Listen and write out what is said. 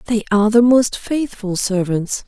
They are the most faithful servants.